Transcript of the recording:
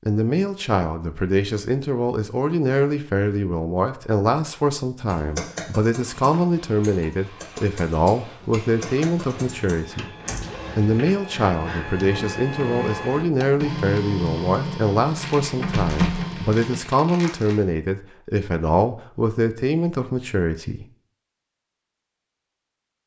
In the male child, the predaceous interval is ordinarily fairly well marked and lasts for some time, but it is commonly terminated, if at all, with the attainment of maturity. In the male child, the predaceous interval is ordinarily fairly well marked and lasts for some time, but it is commonly terminated, if at all, with the attainment of maturity.